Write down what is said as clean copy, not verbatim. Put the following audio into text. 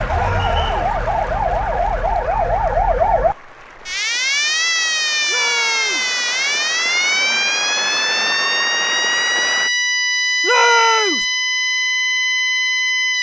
(no speech)